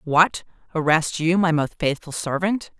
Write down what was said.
What? Arrest you, my most faithful servant?